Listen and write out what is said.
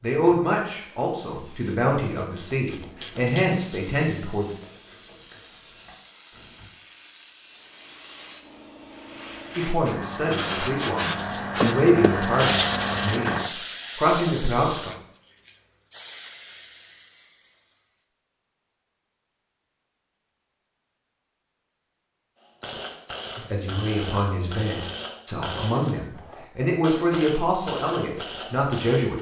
They owed much, also, to the bounty of the state, and hence they tended toward reforming studies of wigwams and waiving the pardons of natives. Crossing the Penobscot as he lay upon his bed, among them, and it was for the Apostle Eliot, not the Jesuit,